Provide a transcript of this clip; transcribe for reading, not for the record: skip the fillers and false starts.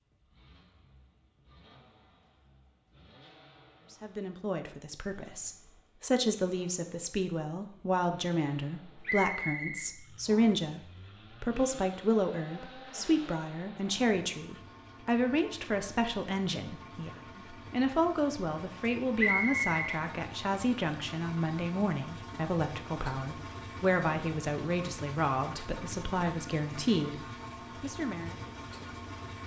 Have been employed for this purpose, such as the leaves of the speedwell, wild germander, black currants, syringa, purple-spiked willow herb, sweetbriar, and cherry tree. I've arranged for a special engine, he added, and if all goes well, the freight will be on the sidetrack at Chazy Junction on Monday morning. I have electrical power, whereby he was outrageously robbed, but the supply was guaranteed. Mr. Merritt.